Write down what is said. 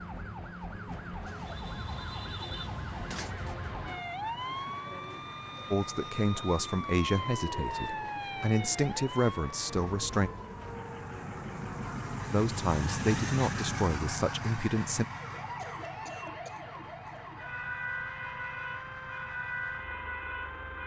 Hordes that came to us from Asia hesitated. An instinctive reverence still restrained. Those times they did not destroy with such impudent simplicity.